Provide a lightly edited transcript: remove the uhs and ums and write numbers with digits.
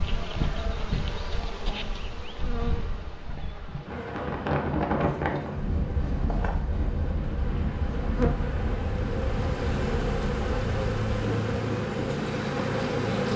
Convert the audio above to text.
(no speech)